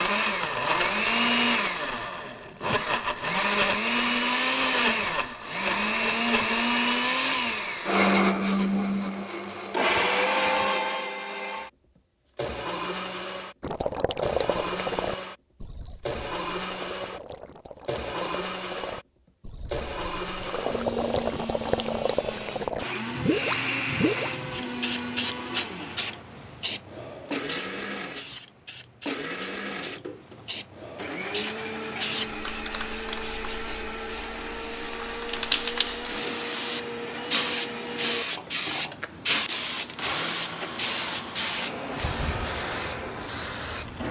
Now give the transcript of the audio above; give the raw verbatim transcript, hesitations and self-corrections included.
(no speech)